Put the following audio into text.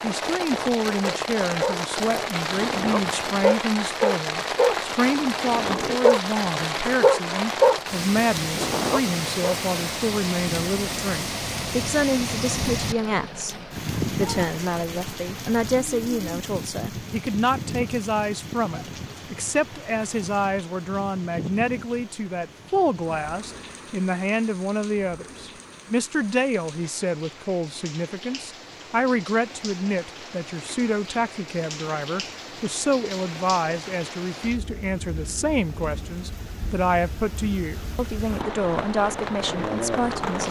He strained forward in the chair until the sweat and great beads sprang from his forehead, strained and fought and tore his bonds in paroxysm of madness to free himself while there still remained a little strength. Dick's son is a dissipated young ass, returned Mallow roughly, and I dare say you know it also. He could not take his eyes from it, except as his eyes were drawn magnetically to that full glass in the hand of one of the others. "Mr. Dale," he said with cold significance, "I regret to admit that your pseudo-taxicab driver was so ill-advised as to refuse to answer the same questions that I have put to you." He ring at the door and ask admission in spite of Mrs.